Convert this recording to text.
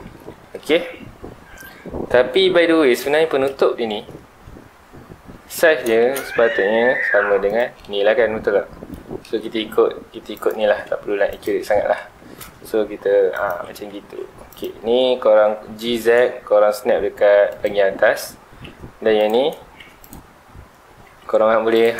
Okey. Tapi by the way, sebenarnya penutup dia ni saiz dia sepatutnya sama dengan ni lah kan, betul tak? So kita ikut ni lah, tak perlu nak accurate sangat lah. So kita macam gitu. Okey, ni korang GZ, korang snap dekat bahagian atas. Dan yang ni korang boleh